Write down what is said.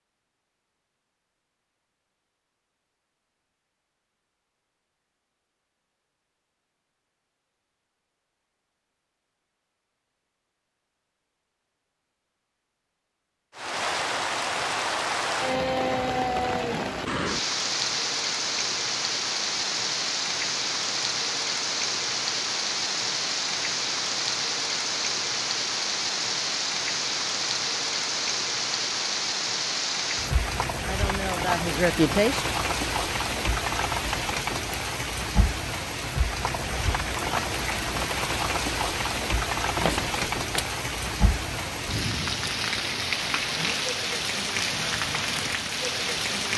His reputation.